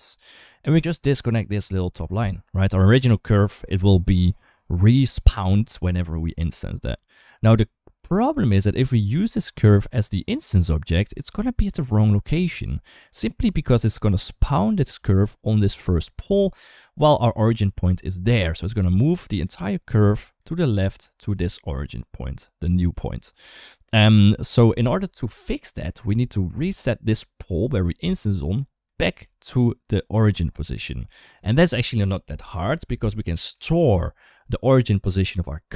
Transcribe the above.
objects. And we just disconnect this little top line, right? Our original curve, it will be respawned whenever we instance that. Now the problem is that if we use this curve as the instance object, it's gonna be at the wrong location, simply because it's gonna spawn this curve on this first pole while our origin point is there. So it's gonna move the entire curve to the left to this origin point, the new point. So in order to fix that, we need to reset this pole where we instance on back to the origin position. And that's actually not that hard, because we can store the origin position of our